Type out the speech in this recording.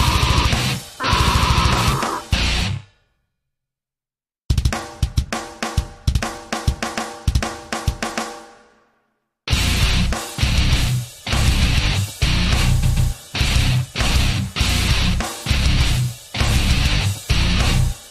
(no speech)